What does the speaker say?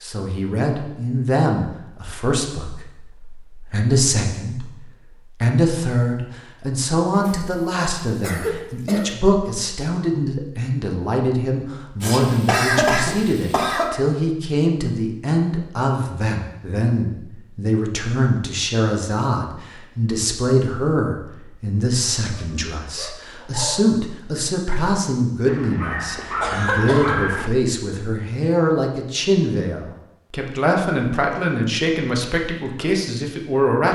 So he read in them a first book, and a second, and a third, and so on to the last of them. And each book astounded and delighted him more than the which preceded it, till he came to the end of them. Then they returned to Sherazad and displayed her in the second dress, a suit of surpassing goodliness, and veiled her face with her hair like a chin veil. Kept laughing and prattling and shaking my spectacle case as if it were a rat.